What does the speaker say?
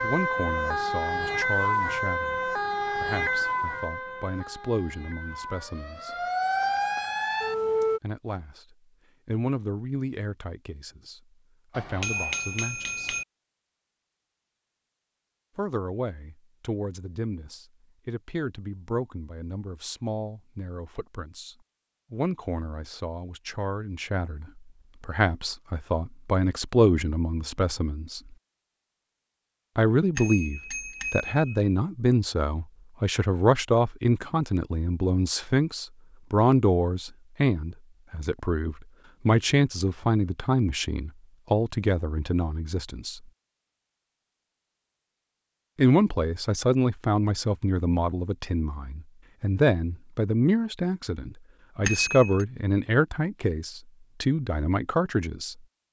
One corner I saw was charred and shattered, perhaps, I thought, by an explosion among the specimens. And at last, in one of the really airtight cases, I found a box of matches. Further away, towards the dimness, it appeared to be broken by a number of small, narrow footprints. One corner I saw was charred and shattered, perhaps, I thought, by an explosion among the specimens. I really believe that had they not been so, I should have rushed off incontinently and blown Sphinx, Bron d'Ors, and, as it proved, my chances of finding the time machine altogether into non-existence. In one place I suddenly found myself near the model of a tin mine, and then, by the merest accident, I discovered in an airtight case 2 dynamite cartridges.